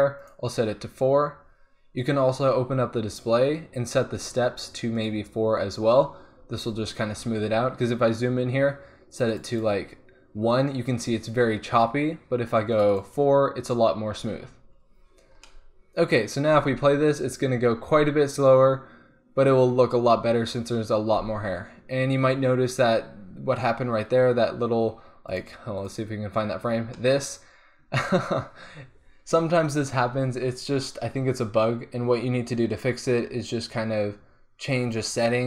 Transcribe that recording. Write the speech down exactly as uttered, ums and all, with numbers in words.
I'll set it to four. You can also open up the display and set the steps to maybe four as well. This will just kind of smooth it out, because if I zoom in here, set it to like one, you can see it's very choppy, but if I go four, it's a lot more smooth. Okay, so now if we play this, it's going to go quite a bit slower, but it will look a lot better since there's a lot more hair. And you might notice that what happened right there, that little, like, oh, let's see if we can find that frame, this, sometimes this happens. It's just, I think it's a bug, and what you need to do to fix it is just kind of change a setting.